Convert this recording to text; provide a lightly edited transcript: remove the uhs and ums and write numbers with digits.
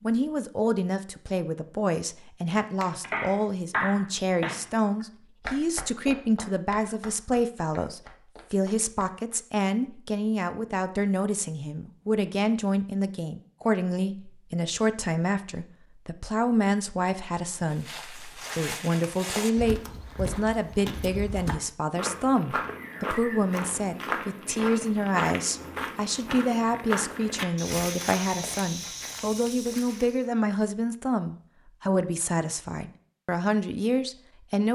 When he was old enough to play with the boys and had lost all his own cherished stones, he used to creep into the bags of his playfellows, fill his pockets, and, getting out without their noticing him, would again join in the game. Accordingly, in a short time after, the plowman's wife had a son, who, wonderful to relate, was not a bit bigger than his father's thumb. The poor woman said, with tears in her eyes, "I should be the happiest creature in the world if I had a son. Although he was no bigger than my husband's thumb, I would be satisfied. For 100 years, and no